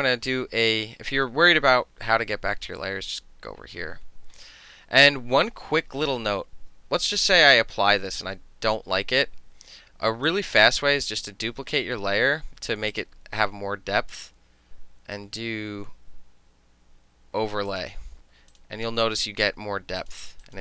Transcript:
going to do if you're worried about how to get back to your layers, just go over here. And one quick little note. Let's just say I apply this and I don't like it. A really fast way is just to duplicate your layer to make it have more depth and do overlay. And you'll notice you get more depth.